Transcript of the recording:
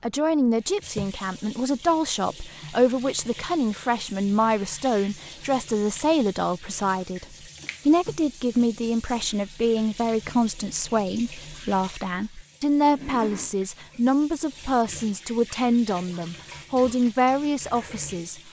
Adjoining the gypsy encampment was a doll shop, over which the cunning freshman Myra Stone, dressed as a sailor doll, presided. "He never did give me the impression of being a very constant swain," laughed Anne. "In their palaces numbers of persons to attend on them, holding various offices.